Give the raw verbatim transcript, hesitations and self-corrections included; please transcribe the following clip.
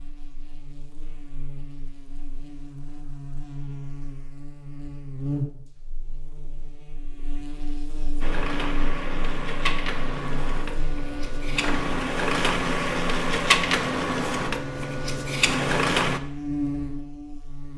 (no speech)